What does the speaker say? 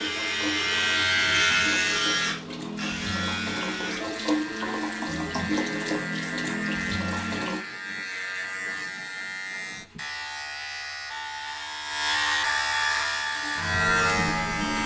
(no speech)